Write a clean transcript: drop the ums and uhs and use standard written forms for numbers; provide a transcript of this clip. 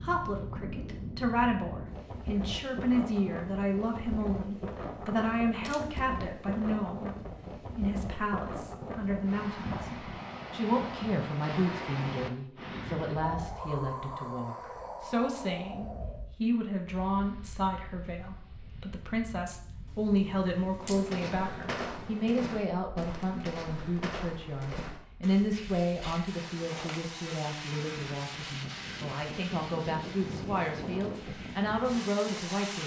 Hop, little cricket, to Ratibor, and chirp in his ear that I love him only, but that I am held captive by the gnome in his palace under the mountains." "She won't care for my boots being dirty," so at last he elected to walk. So saying, he would have drawn aside her veil, but the princess only held it more closely about her. He made his way out by the front door and through the churchyard, and in this way on to the field to which he had asked Liddy to walk with him. "I think I'll go back through the squire's field, and out on the road at the right gate